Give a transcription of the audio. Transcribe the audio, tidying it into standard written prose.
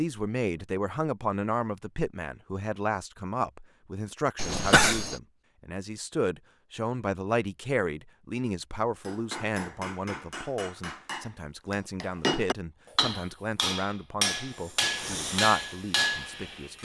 these were made, they were hung upon an arm of the pitman who had last come up, with instructions how to use them. And as he stood, shown by the light he carried, leaning his powerful loose hand upon one of the poles, and sometimes glancing down the pit, and sometimes glancing round upon the people, he was not the least conspicuous